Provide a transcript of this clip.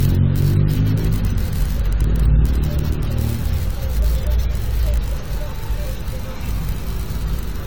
(no speech)